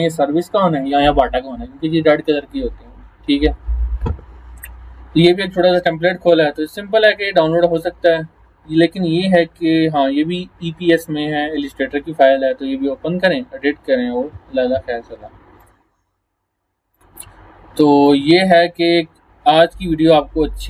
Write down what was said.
ये सर्विस का ऑन है या यहाँ बाटा का ऑन है, क्योंकि ये रेड कलर की होती है। ठीक है, तो ये भी एक छोटा सा टेम्पलेट खोला है, तो सिंपल है कि डाउनलोड हो सकता है। लेकिन ये है कि हाँ ये भी EPS में है, इलिस्ट्रेटर की फाइल है, तो ये भी ओपन करें, एडिट करें और लाला खैर चला। तो ये है कि आज की वीडियो आपको अच्छी